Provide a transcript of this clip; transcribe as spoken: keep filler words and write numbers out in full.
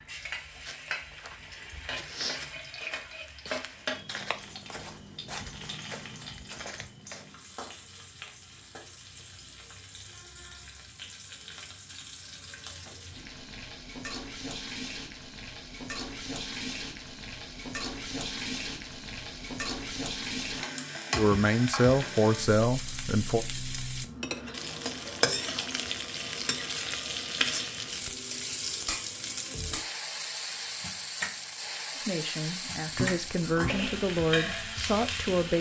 We're main cell, four cell, and four. Nation, after his conversion to the Lord, sought to obey